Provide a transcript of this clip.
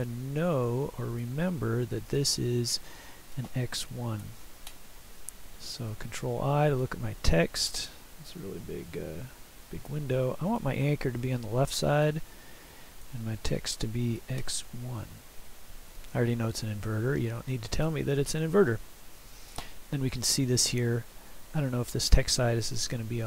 know or remember that this is an X1. So Control I to look at my text. It's a really big window. I want my anchor to be on the left side and my text to be X1. I already know it's an inverter. You don't need to tell me that it's an inverter. Then we can see this here. I don't know if this text size is going to be